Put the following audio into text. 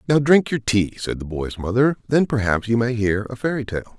"Now drink your tea," said the boy's mother. "Then perhaps you may hear a fairy tale."